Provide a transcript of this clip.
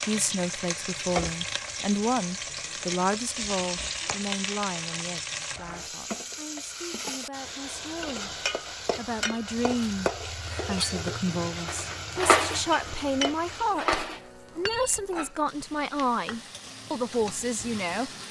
New snowflakes were falling, and one, the largest of all, remained lying on the edge of the flower pot. I am speaking about my story, about my dream, answered the convolvulus. There's such a sharp pain in my heart, and now something has got into my eye. All the horses, you know,